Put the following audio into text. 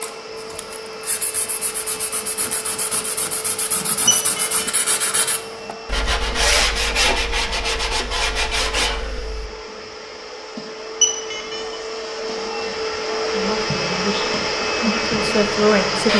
Fluent